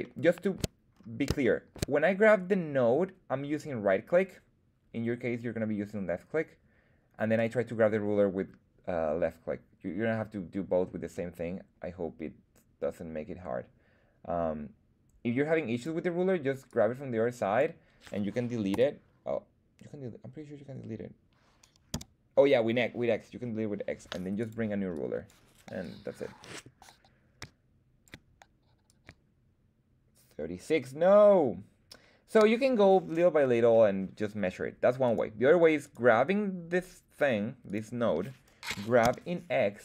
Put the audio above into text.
just to be clear, when I grab the node, I'm using right click. In your case, you're going to be using left click. And then I try to grab the ruler with left click. You're going to have to do both with the same thing. I hope it doesn't make it hard. If you're having issues with the ruler, just grab it from the other side and you can delete it. Oh, you can delete, I'm pretty sure you can delete it. Oh yeah, with X, you can delete it with X, and then just bring a new ruler, and that's it. 36, no! So you can go little by little and just measure it. That's one way. The other way is grabbing this thing, this node, grab in X,